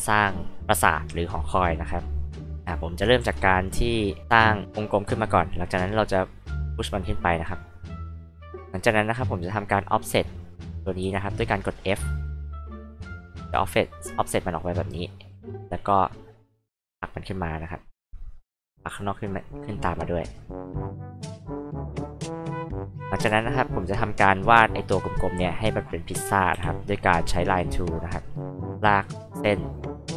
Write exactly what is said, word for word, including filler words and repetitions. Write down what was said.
สร้างปราสาทหรือหอคอยนะครับอ่าผมจะเริ่มจากการที่สร้างวงกลมขึ้นมาก่อนหลังจากนั้นเราจะพุชมันขึ้นไปนะครับหลังจากนั้นนะครับผมจะทำการ offset ตัวนี้นะครับด้วยการกด F จะ offset offset มันออกไปแบบนี้แล้วก็ผลักมันขึ้นมานะครับผลักข้างนอกขึ้นมาขึ้นตามมาด้วยหลังจากนั้นนะครับผมจะทำการวาดไอตัวกลมๆเนี่ยให้มันเป็นพิซซ่านะครับด้วยการใช้ line tool นะครับลากเส้น